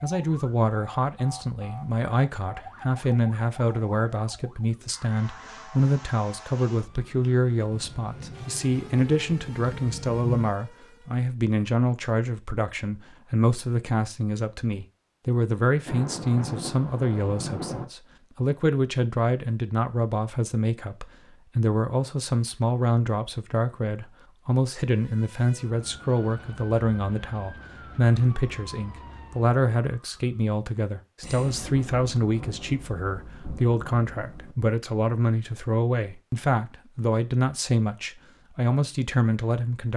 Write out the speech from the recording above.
As I drew the water hot instantly, my eye caught, half in and half out of the wire basket beneath the stand, one of the towels covered with peculiar yellow spots. You see, in addition to directing Stella Lamar, I have been in general charge of production, and most of the casting is up to me. They were the very faint stains of some other yellow substance, a liquid which had dried and did not rub off as the makeup, and there were also some small round drops of dark red, almost hidden in the fancy red scroll work of the lettering on the towel, Manton Pictures ink. The latter had escaped me altogether. Stella's $3,000 a week is cheap for her, the old contract, but it's a lot of money to throw away. In fact, though I did not say much, I almost determined to let him conduct